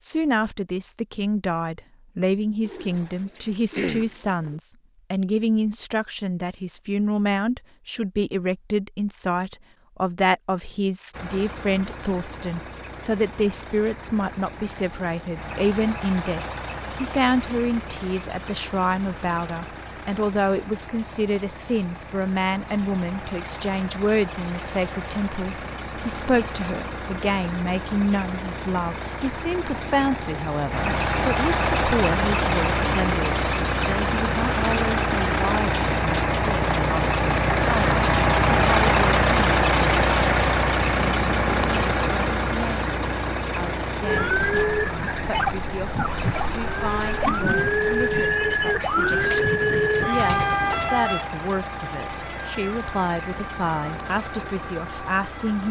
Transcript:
Soon after this the king died, leaving his kingdom to his 2 sons, and giving instruction that his funeral mound should be erected in sight of that of his dear friend Thorsten, so that their spirits might not be separated, even in death. He found her in tears at the shrine of Balder, and although it was considered a sin for a man and woman to exchange words in the sacred temple, he spoke to her, again making known his love. He seemed to fancy, however, that with the poor his work ended, and he was not always so wise as he might have been in knowledge and society. I would stand beside him, but Frithjof was too fine and learned to listen to such suggestions. Yes, that is the worst of it, she replied with a sigh. After Frithjof asking him